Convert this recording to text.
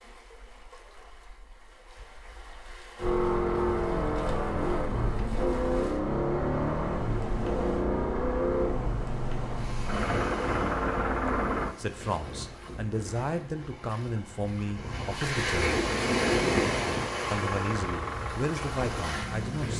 said Franz, and desired them to come and inform me of his return. Wondering uneasily, where is the Viscount? I did not